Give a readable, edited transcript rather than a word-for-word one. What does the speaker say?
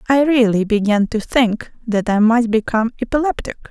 I really began to think that I might become epileptic.